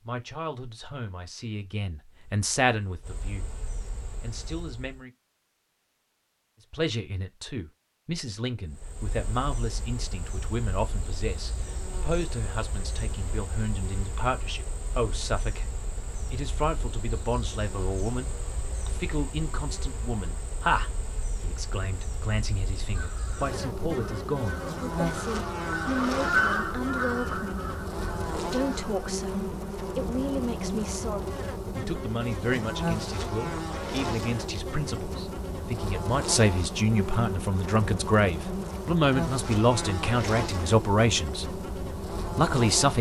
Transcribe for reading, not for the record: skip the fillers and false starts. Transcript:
My childhood's home I see again, and sadden with the view. And still as memory, there's pleasure in it too. Mrs. Lincoln, with that marvellous instinct which women often possess, opposed her husband's taking Bill Herndon into partnership. Oh, Suffolk, it is frightful to be the bondslave of a woman, a fickle, inconstant woman. Ha! He exclaimed, glancing at his finger. By St. Paul, it is gone. Oh, Bessie, you may come and welcome. Don't talk so. It really makes me sorry. He took the money very much against his will, even against his principles, thinking it might save his junior partner from the drunkard's grave. But a moment must be lost in counteracting his operations. Luckily, Suffolk